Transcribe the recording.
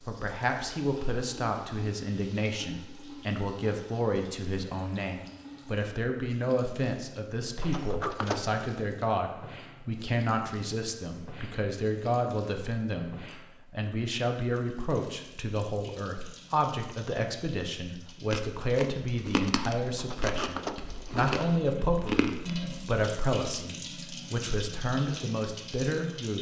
For perhaps he will put a stop to his indignation, and will give glory to his own name. But if there be no offense of this people in the sight of their God, we cannot resist them, because their God will defend them, and we shall be a reproach to the whole earth. The object of the expedition was declared to be the entire suppression, not only of popery, but of prelacy, which was termed the most bitter root